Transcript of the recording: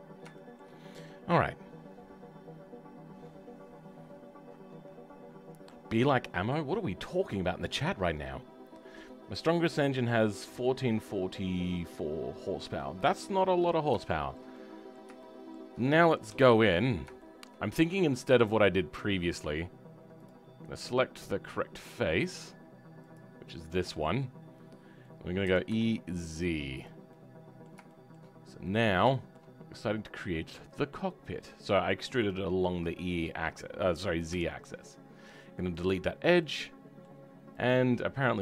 Alright. Be like ammo? What are we talking about in the chat right now? My strongest engine has 1444 horsepower. That's not a lot of horsepower. Now let's go in. I'm thinking instead of what I did previously, I'm going to select the correct face, which is this one. We're going to go easy. So now, we're starting to create the cockpit. So I extruded it along the Z-axis. I'm going to delete that edge, and apparently